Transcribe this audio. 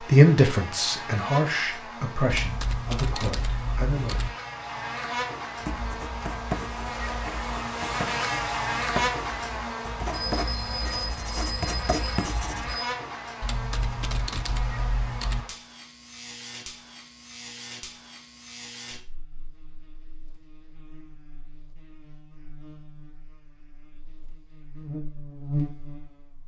The indifference and harsh oppression of the court and the law.